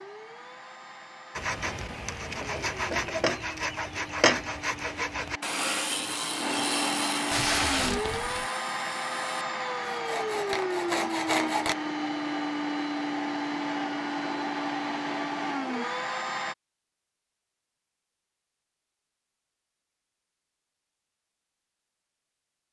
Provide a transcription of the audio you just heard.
(no speech)